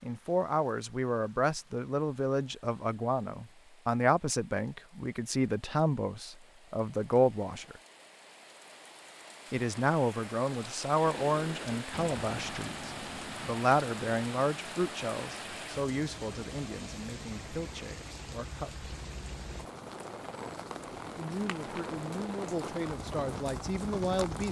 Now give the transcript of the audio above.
In 4 hours we were abreast the little village of Aguano. On the opposite bank, we could see the tambos of the gold washer. It is now overgrown with sour orange and calabash trees, the latter bearing large fruit shells so useful to the Indians in making pilches or cups. Innumerable train of stars lights even the wild beasts.